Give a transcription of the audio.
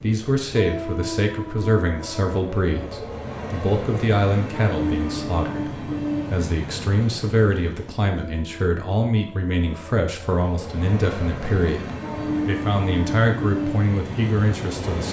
These were saved for the sake of preserving the several breeds, the bulk of the island cattle being slaughtered, as the extreme severity of the climate ensured all meat remaining fresh for almost an indefinite period. They found the entire group pointing with eager interest to the